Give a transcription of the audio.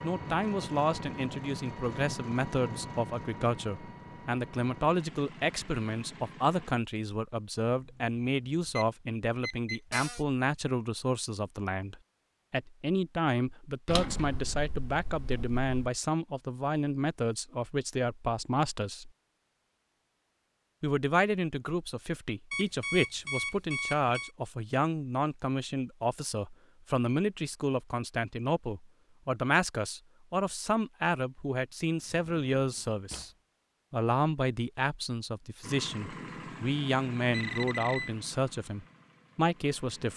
No time was lost in introducing progressive methods of agriculture, and the climatological experiments of other countries were observed and made use of in developing the ample natural resources of the land. At any time, the Turks might decide to back up their demand by some of the violent methods of which they are past masters. We were divided into groups of 50, each of which was put in charge of a young non-commissioned officer from the military school of Constantinople or Damascus, or of some Arab who had seen several years' service. Alarmed by the absence of the physician, we young men rode out in search of him. My case was different.